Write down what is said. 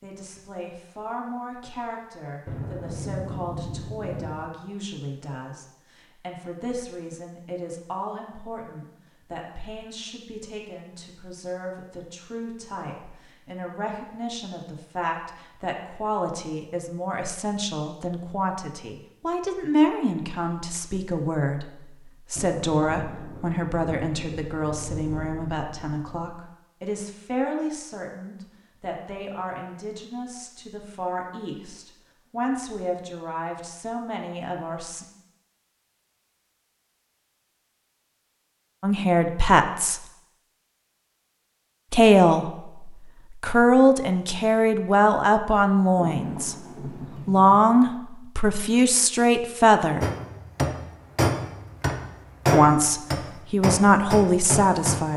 They display far more character than the so-called toy dog usually does, and for this reason it is all important that pains should be taken to preserve the true type in a recognition of the fact that quality is more essential than quantity. "Why didn't Marion come to speak a word?" said Dora when her brother entered the girls' sitting room about 10 o'clock. It is fairly certain that they are indigenous to the Far East, whence we have derived so many of our long-haired pets. Tail, curled and carried well up on loins. Long, profuse straight feather. Once he was not wholly satisfied